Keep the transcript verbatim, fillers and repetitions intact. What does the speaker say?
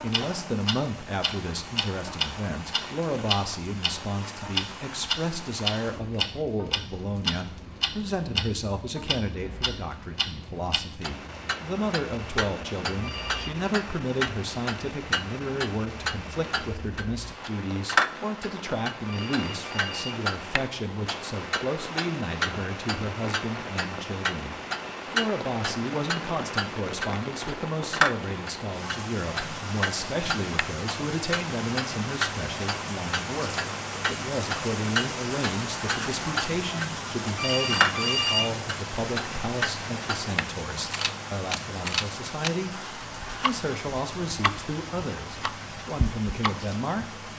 In less than a month after this interesting event, Laura Bassi, in response to the expressed desire of the whole of Bologna, presented herself as a candidate for the doctorate in philosophy. The mother of twelve children, she never permitted her scientific and literary work to conflict with her domestic duties or to detract in the least from the singular affection which so closely united her to her husband and children. Laura Bassi was in constant correspondence with the most celebrated scholars of Europe, and more especially with those who had attained eminence in her special line of work. It was accordingly arranged that the disputation should be held in the great hall of the public Palace of the Senatorists. Our astronomical society, Miss Herschel also received two others, one from the King of Denmark